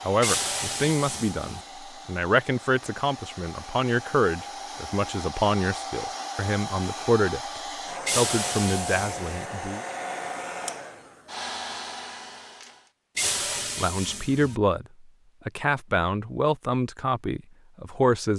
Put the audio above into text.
However, the thing must be done, and I reckon for its accomplishment upon your courage as much as upon your skill. For him on the quarter-deck, sheltered from the dazzling blue, lounged Peter Blood, a calf-bound, well-thumbed copy of Horace's